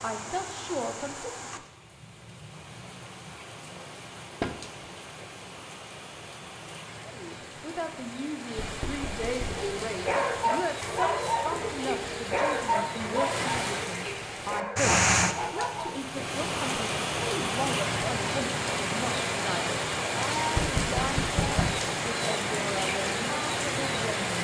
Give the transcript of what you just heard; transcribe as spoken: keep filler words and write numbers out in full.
I felt sure from this. Without the usual three days of the race, you have some spunk enough for gentlemen in your position. I hope not to inflict your company any longer on the woman who is not united.